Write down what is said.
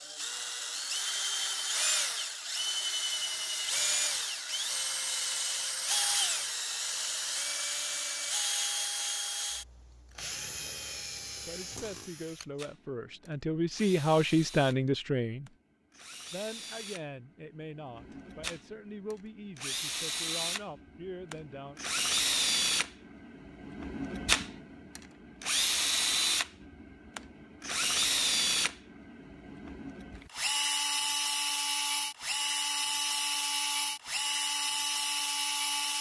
But it's best to go slow at first, until we see how she's standing the strain. Then again, it may not, but it certainly will be easier to set her on up here than down.